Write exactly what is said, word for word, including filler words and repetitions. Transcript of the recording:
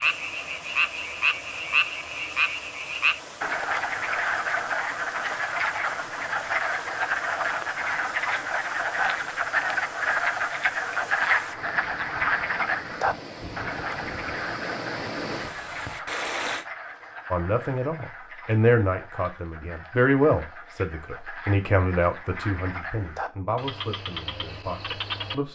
On nothing at all. And there Night caught them again. "Very well," said the cook, and he counted out the two hundred pennies, and Baba slipped them into his pocket.